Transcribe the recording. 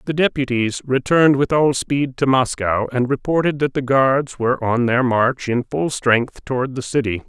The deputies returned with all speed to Moscow and reported that the guards were on their march in full strength toward the city.